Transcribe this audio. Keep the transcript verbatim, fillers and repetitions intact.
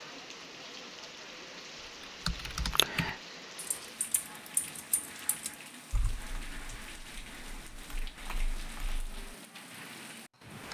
(no speech)